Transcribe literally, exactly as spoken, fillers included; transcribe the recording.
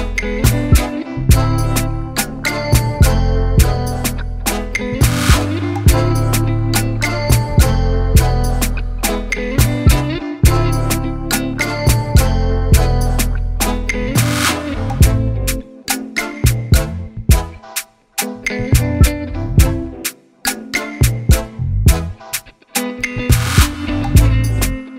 (no speech)